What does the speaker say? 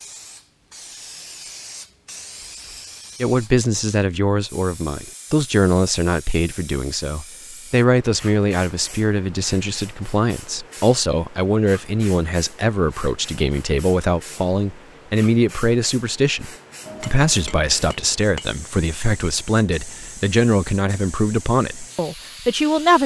Yet what business is that of yours or of mine? Those journalists are not paid for doing so. They write thus merely out of a spirit of disinterested compliance. Also, I wonder if anyone has ever approached a gaming table without falling an immediate prey to superstition. The passers-by stopped to stare at them, for the effect was splendid. The general could not have improved upon it. That you will never